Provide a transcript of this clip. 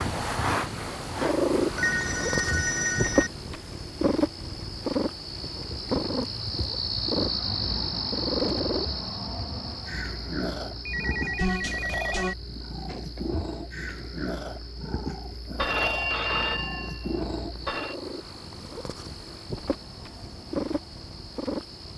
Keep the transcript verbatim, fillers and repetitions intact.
(no speech)